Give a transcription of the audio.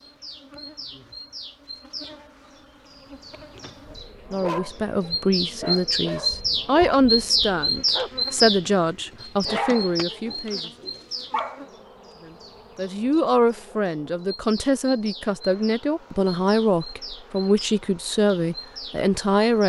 Nor a whisper of breeze in the trees. "I understand," said the judge, after fingering a few pages, "that you are a friend of the Contessa di Castagneto." Upon a high rock, from which he could survey the entire